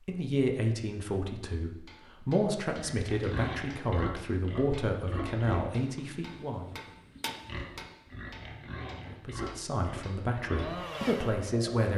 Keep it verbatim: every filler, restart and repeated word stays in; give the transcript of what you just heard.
In the year eighteen forty-two, Morse transmitted a battery current through the water of a canal eighty feet wide, opposite side from the battery. Other places where there